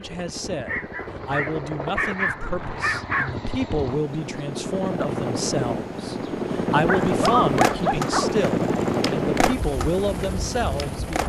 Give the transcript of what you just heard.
has said, I will do nothing of purpose, and the people will be transformed of themselves. I will be fond of keeping still, and the people will of themselves be